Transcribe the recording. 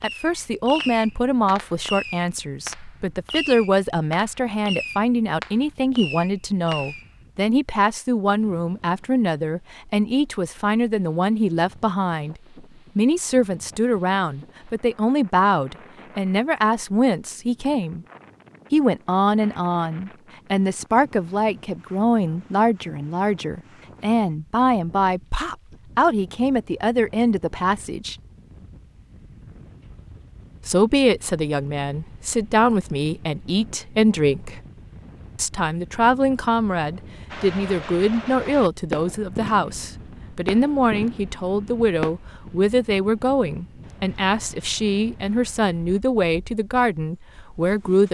At first, the old man put him off with short answers, but the fiddler was a master hand at finding out anything he wanted to know. Then he passed through one room after another, and each was finer than the one he left behind. Many servants stood around, but they only bowed, and never asked whence he came. He went on, and the spark of light kept growing larger and larger, and by, pop! Out he came at the other end of the passage. "So be it," said the young man. "Sit down with me and eat and drink." This time the traveling comrade did neither good nor ill to those of the house, but in the morning he told the widow whither they were going, and asked if she and her son knew the way to the garden where grew the